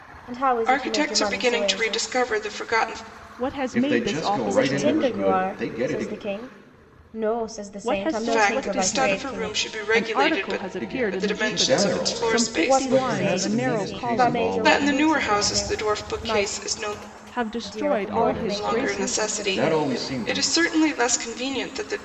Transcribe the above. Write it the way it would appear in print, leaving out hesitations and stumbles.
And how is it architects are beginning to rediscover the forgotten... What has made this awful tinker you are, says the king. No, says the saint, I'm no tinker by trade. If a room should be regulated by the dimensions of its floor space. That in the newer houses the dwarf bookcase is no longer a necessity. It is certainly less convenient that the